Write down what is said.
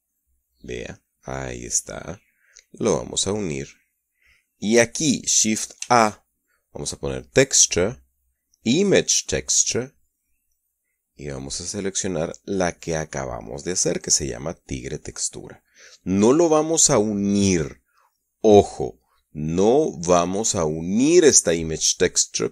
Vea, ahí está. Lo vamos a unir. Y aquí, Shift A, vamos a poner Texture, Image Texture. Y vamos a seleccionar la que acabamos de hacer, que se llama Tigre Textura. No lo vamos a unir. Ojo, no vamos a unir esta Image Texture